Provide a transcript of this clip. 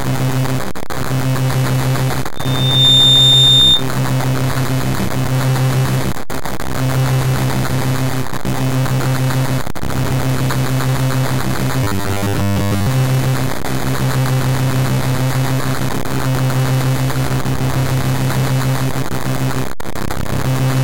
(no speech)